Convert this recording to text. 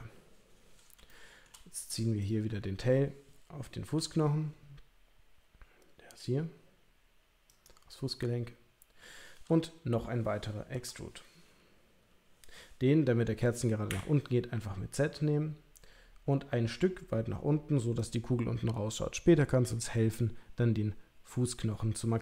Jetzt ziehen wir hier wieder den Tail auf den Fußknochen. Der ist hier. Das Fußgelenk. Und noch ein weiterer Extrude. Den, damit der Kerzengerade nach unten geht, einfach mit Z nehmen und ein Stück weit nach unten, sodass die Kugel unten rausschaut. Später kann es uns helfen, dann den Fußknochen zu markieren.